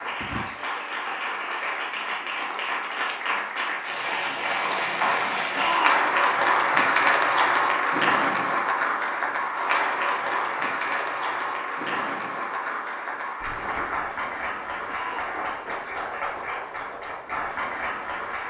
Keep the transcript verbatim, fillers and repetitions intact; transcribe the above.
(no speech)